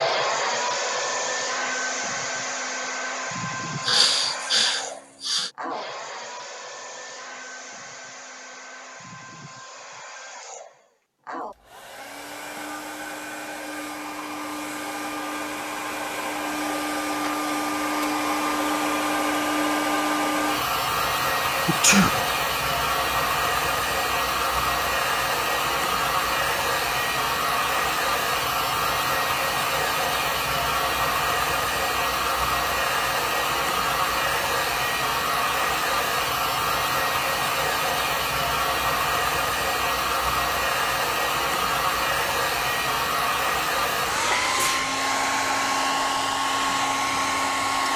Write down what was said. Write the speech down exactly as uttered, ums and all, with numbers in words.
(no speech)